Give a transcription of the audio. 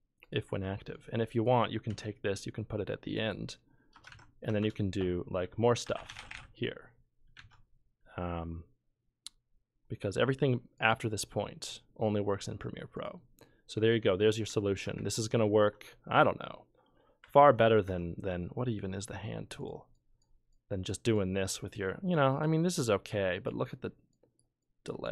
if when active. And if you want, you can take this, you can put it at the end, and then you can do like more stuff here. Because everything after this point only works in Premiere Pro. So there you go, there's your solution. This is gonna work, I don't know, far better than what even is the hand tool, than just doing this with your, you know, I mean, this is okay, but look at the delay.